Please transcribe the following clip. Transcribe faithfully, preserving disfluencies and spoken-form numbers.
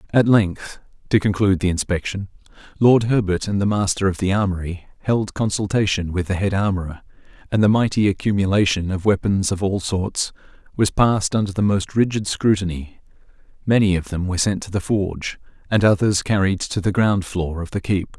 At length, to conclude the inspection, Lord Herbert and the Master of the Armoury held consultation with the head armourer, and the mighty accumulation of weapons of all sorts was passed under the most rigid scrutiny. Many of them were sent to the forge, and others carried to the ground floor of the keep.